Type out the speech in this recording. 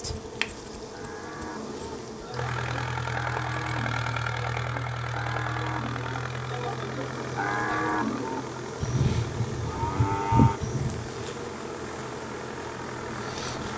(no speech)